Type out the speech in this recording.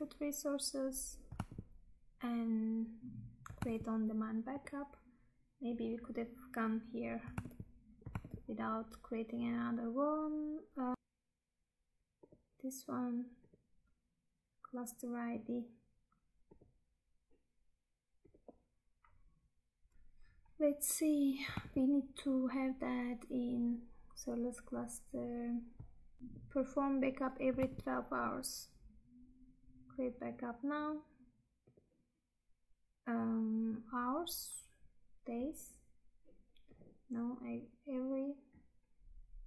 with resources and create on-demand backup. Maybe we could have gone here without creating another one. This one, cluster ID. Let's see, we need to have that in serverless cluster. Perform backup every 12 hours. Create backup now. Hours, days. No, every